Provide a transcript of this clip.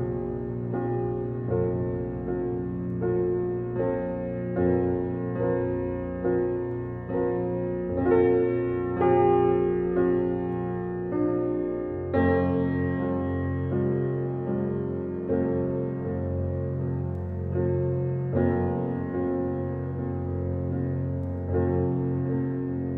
(no speech)